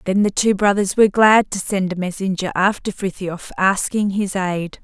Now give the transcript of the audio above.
Then the 2 brothers were glad to send a messenger after Frithiof, asking his aid.